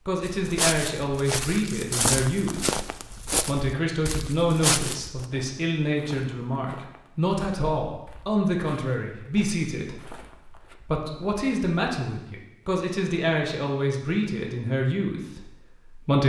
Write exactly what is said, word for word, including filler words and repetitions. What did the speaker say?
Because it is the air she always breathed in her youth. Monte Cristo took no notice of this ill-natured remark. Not at all. On the contrary, be seated. But what is the matter with you? Because it is the air she always breathed in her youth. Monte